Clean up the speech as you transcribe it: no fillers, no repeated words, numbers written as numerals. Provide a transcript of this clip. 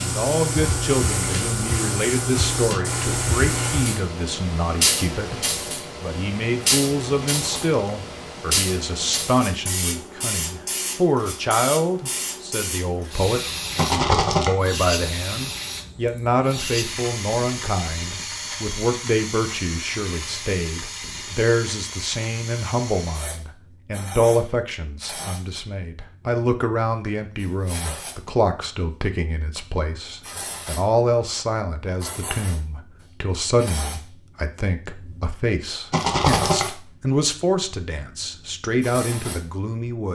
And all good children to whom he related this story took great heed of this naughty Cupid. But he made fools of them still, for he is astonishingly cunning. Poor child, said the old poet, as he took the boy by the hand, yet not unfaithful nor unkind, with workday virtues surely stayed. Theirs is the sane and humble mind, and dull affections undismayed. I look around the empty room, the clock still ticking in its place, and all else silent as the tomb, till suddenly, I think, a face danced, and was forced to dance, straight out into the gloomy wood.